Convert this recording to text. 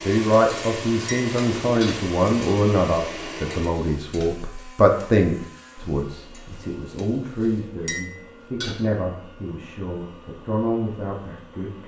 Right, often seems unkind to one or another, said the mouldy swart. But think towards that it was all trees doing. He could never, he was sure, have gone on without that good